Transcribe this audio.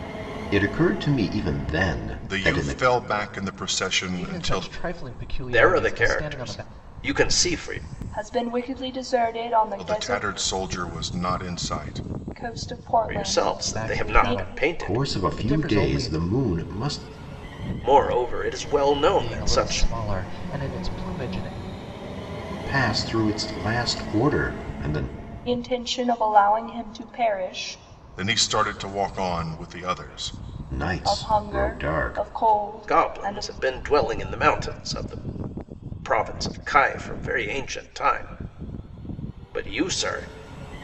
It occurred to me even then the youth fell back in the procession until... There are the characters. You can see for you. Has been wickedly deserted on the desert. The tattered soldier was not in sight. Coast of Portland. For yourselves, they have not been painted. In the course of a few days, the moon must... Moreover, it is well known that such... smaller, and in its plumage passed through its last quarter, and then... intention of allowing him to perish. Then he started to walk on with the others. Nights of hunger, dark, of cold, goblins have been dwelling in the mountains of the province of Kai from very ancient time. But you, sir,